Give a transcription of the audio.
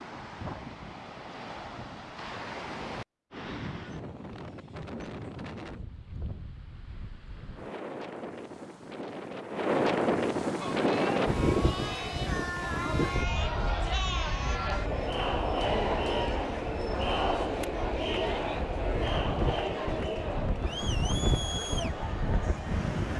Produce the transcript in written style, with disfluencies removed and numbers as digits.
(no speech)